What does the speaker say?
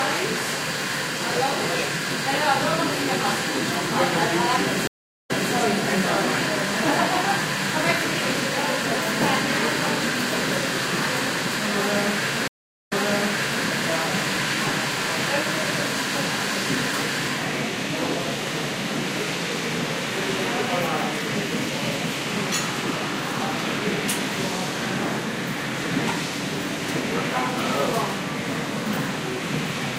(no speech)